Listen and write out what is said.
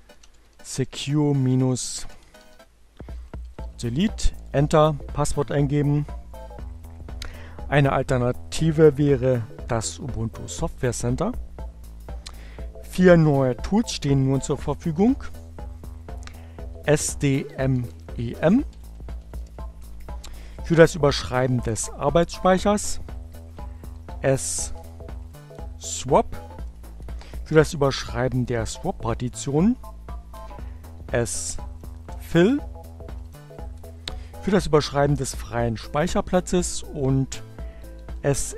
secure-delete, Enter, Passwort eingeben. Eine Alternative wäre das Ubuntu Software Center. 4 neue Tools stehen nun zur Verfügung. SDMEM für das Überschreiben des Arbeitsspeichers, SSwap für das Überschreiben der Swap-Partition, SFill für das Überschreiben des freien Speicherplatzes und